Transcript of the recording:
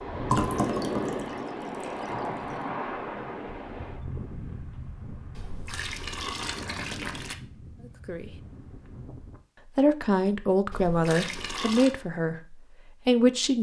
Agree that her kind old grandmother had made for her, and which she